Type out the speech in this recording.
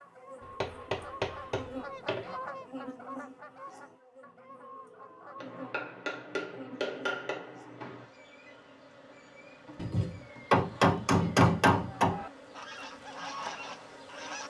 (no speech)